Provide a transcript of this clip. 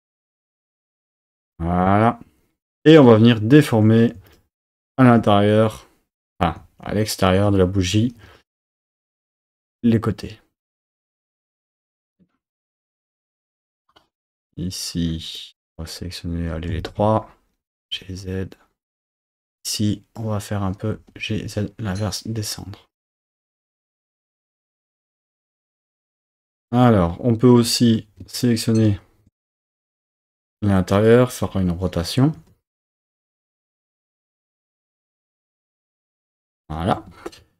Voilà. Et on va venir déformer à l'intérieur, enfin à l'extérieur de la bougie, les côtés. Ici, on va sélectionner allez, les 3, GZ. Ici, on va faire un peu GZ, l'inverse, descendre. Alors, on peut aussi sélectionner l'intérieur, faire une rotation. Voilà.